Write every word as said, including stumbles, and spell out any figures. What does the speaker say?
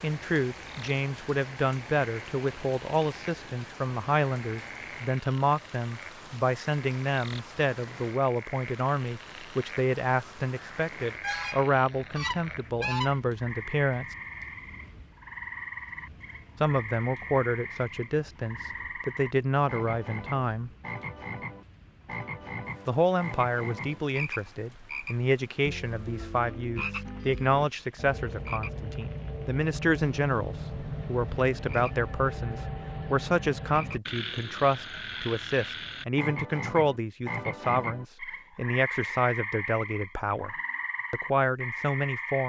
In truth, James would have done better to withhold all assistance from the Highlanders than to mock them by sending them instead of the well-appointed army which they had asked and expected, a rabble contemptible in numbers and appearance. Some of them were quartered at such a distance that they did not arrive in time. The whole empire was deeply interested in the education of these five youths, the acknowledged successors of Constantine. The ministers and generals, who were placed about their persons, were such as Constantine could trust to assist and even to control these youthful sovereigns in the exercise of their delegated power, acquired in so many forms.